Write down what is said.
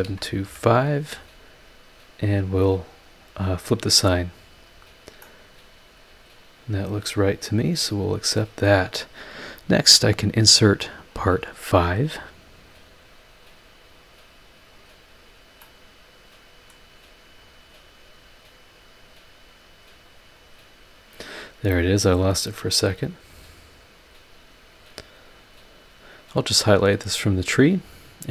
725, and we'll flip the sign. And that looks right to me, so we'll accept that. Next, I can insert part 5. There it is. I lost it for a second. I'll just highlight this from the tree